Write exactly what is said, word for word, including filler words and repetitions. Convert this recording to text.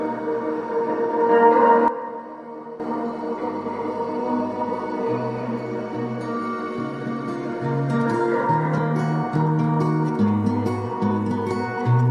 (no speech)